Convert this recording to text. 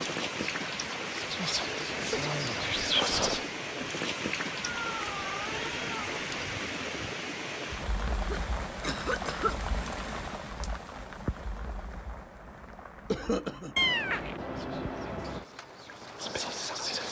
(no speech)